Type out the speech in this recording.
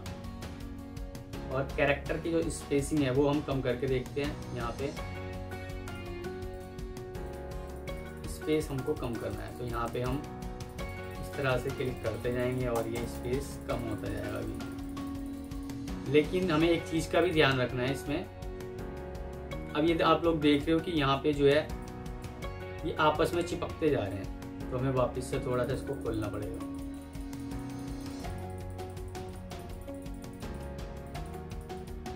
और कैरेक्टर की जो स्पेसिंग है वो हम कम करके देखते हैं। यहाँ पे स्पेस हमको कम करना है, तो यहाँ पे हम इस तरह से क्लिक करते जाएंगे और ये स्पेस कम होता जाएगा अभी। लेकिन हमें एक चीज़ का भी ध्यान रखना है इसमें। अब ये आप लोग देख रहे हो कि यहाँ पे जो है ये आपस में चिपकते जा रहे हैं, तो हमें वापस से थोड़ा सा इसको खोलना पड़ेगा।